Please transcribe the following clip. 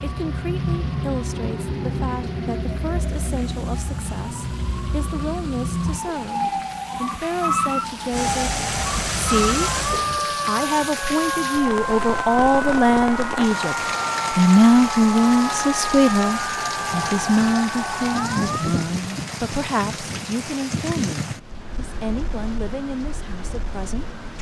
It concretely illustrates the fact that the first essential of success is the willingness to serve. And Pharaoh said to Joseph, "See, I have appointed you over all the land of Egypt." And now who wants a sweetheart at this mouth of blood? But perhaps you can inform me, is anyone living in this house at present?